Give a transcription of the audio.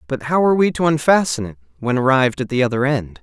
But how are we to unfasten it when arrived at the other end?